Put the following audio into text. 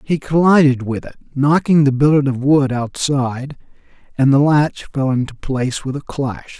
He collided with it, knocking the billet of wood outside, and the latch fell into place with a clash.